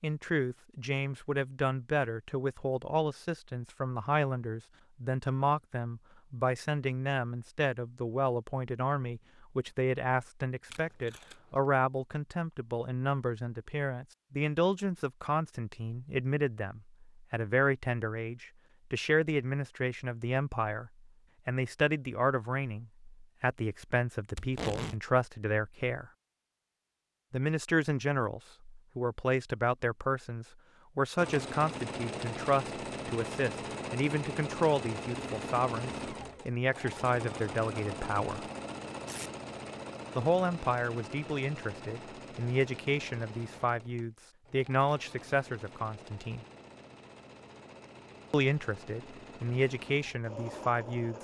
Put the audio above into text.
In truth, James would have done better to withhold all assistance from the Highlanders than to mock them by sending them, instead of the well-appointed army which they had asked and expected, a rabble contemptible in numbers and appearance. The indulgence of Constantine admitted them, at a very tender age, to share the administration of the empire, and they studied the art of reigning, at the expense of the people entrusted to their care. The ministers and generals, who were placed about their persons, were such as Constantine could trust to assist, and even to control these youthful sovereigns in the exercise of their delegated power. The whole empire was deeply interested in the education of these 5 youths, the acknowledged successors of Constantine.